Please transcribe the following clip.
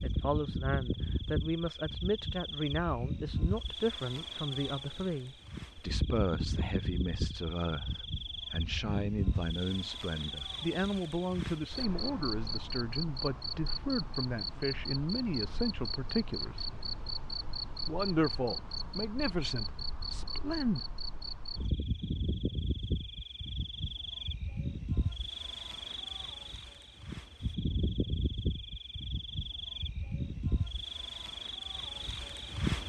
It follows then that we must admit that renown is not different from the other three. Disperse the heavy mists of earth, and shine in thine own splendour. The animal belonged to the same order as the sturgeon, but differed from that fish in many essential particulars. Wonderful, magnificent, splendid.